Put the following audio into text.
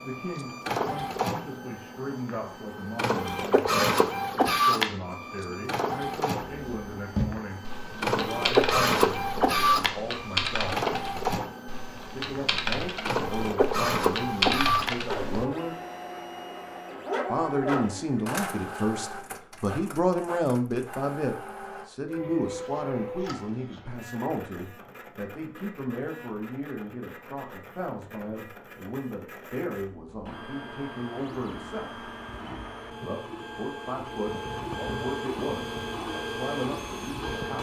The king consciously straightened up like a monument, shows an austerity, and I took to England the next morning, all to myself. Pick it up Father didn't seem to like it at first, but he brought him round bit by bit. Said he knew a squatter in Queensland he could pass him on to, that they'd keep him there for a year and get a crop of fowls by him, and when the dairy was on, he'd take him over himself. Well, foot by foot, all work it was, climbing up the